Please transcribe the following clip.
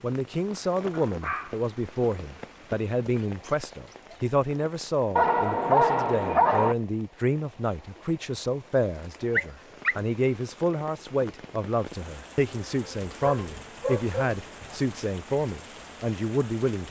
When the king saw the woman that was before him, that he had been impressed of, he thought he never saw in the course of the day nor in the dream of night a creature so fair as Deirdre, and he gave his full heart's weight of love to her, taking soothsaying from you, if you had soothsaying for me, and you would be willing